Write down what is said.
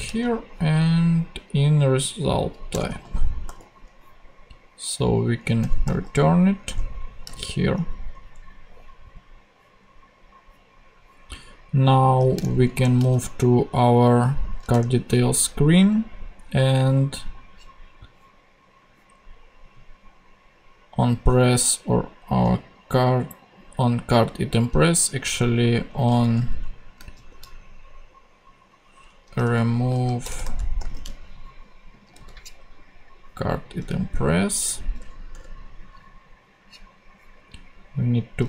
here and in result type. So we can return it here. Now we can move to our car detail screen, and on press or our card on card item press, actually on remove card item press, we need to